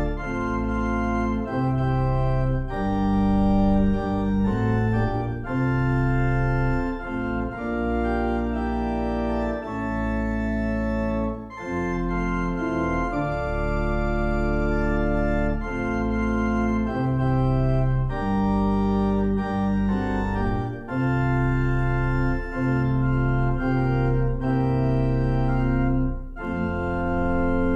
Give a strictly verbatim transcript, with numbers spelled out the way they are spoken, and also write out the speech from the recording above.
(no speech)